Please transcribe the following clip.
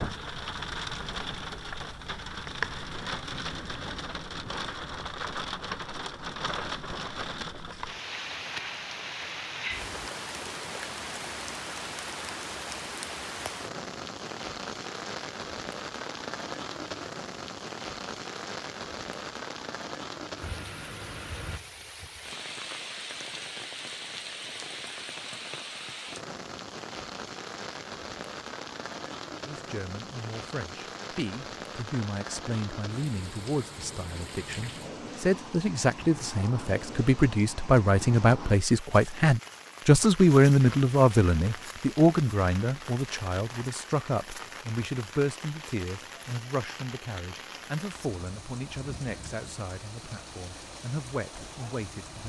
German or more French. B, to whom I explained my leaning towards the style of fiction, said that exactly the same effects could be produced by writing about places quite handy. Just as we were in the middle of our villainy, the organ grinder or the child would have struck up, and we should have burst into tears and have rushed from the carriage, and have fallen upon each other's necks outside on the platform, and have wept and waited